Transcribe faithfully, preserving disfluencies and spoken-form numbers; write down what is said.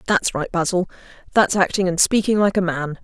That's right, Basil. That's acting and speaking like a man.